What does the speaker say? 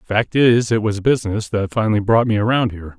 Fact is, it was business that finally brought me around here.